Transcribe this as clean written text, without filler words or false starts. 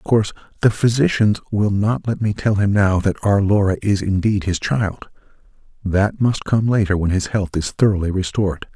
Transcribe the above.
Of course, the physicians will not let me tell him now that our Laura is indeed his child. That must come later when his health is thoroughly restored.